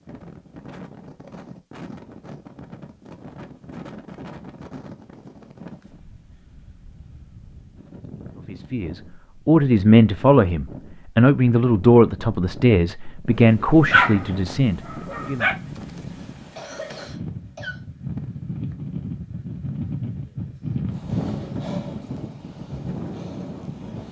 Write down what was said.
Of his fears, ordered his men to follow him, and opening the little door at the top of the stairs, began cautiously to descend.